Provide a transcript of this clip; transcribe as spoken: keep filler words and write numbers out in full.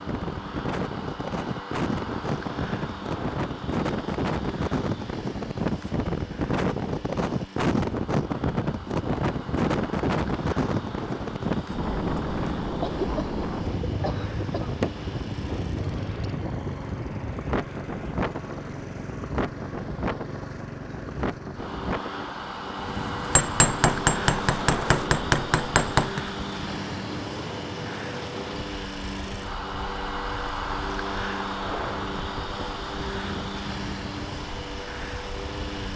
(no speech)